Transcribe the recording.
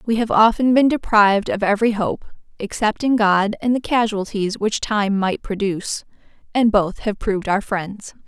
We have often been deprived of every hope, except in God and the casualties which time might produce, and both have proved our friends.